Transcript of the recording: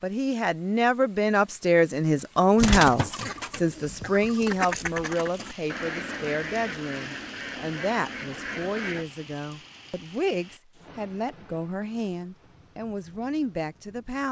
but he had never been upstairs in his own house since the spring he helped Marilla pay for the spare bedroom, and that was 4 years ago. But Wiggs had let go her hand and was running back to the palace.